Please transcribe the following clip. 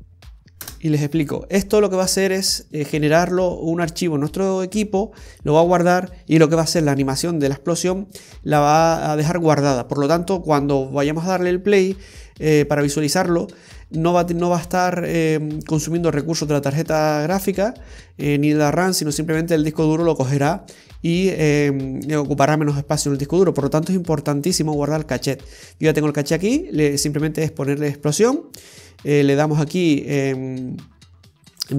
Y les explico. Esto lo que va a hacer es generarlo un archivo en nuestro equipo, lo va a guardar y lo que va a hacer la animación de la explosión la va a dejar guardada. Por lo tanto, cuando vayamos a darle el play para visualizarlo, no va a estar consumiendo recursos de la tarjeta gráfica ni de la RAM, sino simplemente el disco duro lo cogerá y ocupará menos espacio en el disco duro. Por lo tanto, es importantísimo guardar el caché. Yo ya tengo el caché aquí, simplemente es ponerle explosión. Le damos aquí en